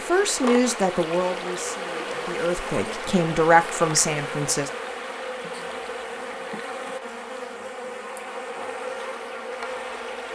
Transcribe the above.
First news that the world received of the earthquake came direct from San Francisco.